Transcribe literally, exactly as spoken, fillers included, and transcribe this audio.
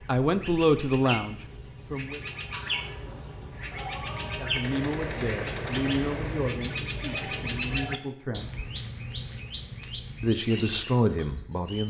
I went below to the lounge, from which Captain Nemo was there, leaning over the organ at his feet in a musical trance. She had destroyed him, body and